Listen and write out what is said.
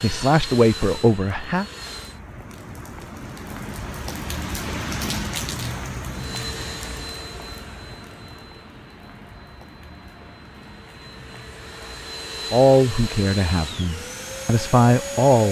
They slashed away for over half. All who care to have him. Satisfy all